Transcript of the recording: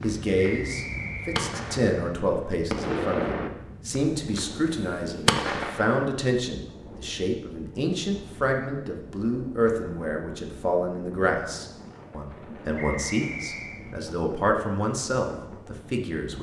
His gaze, fixed 10 or 12 paces in front of him, seemed to be scrutinizing with profound attention the shape of an ancient fragment of blue earthenware which had fallen in the grass. And one sees, as though apart from oneself, the figures